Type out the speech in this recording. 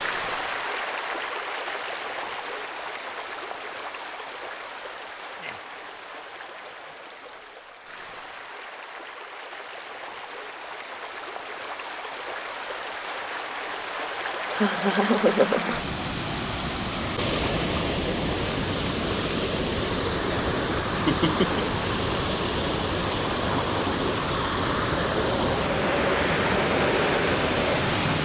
(no speech)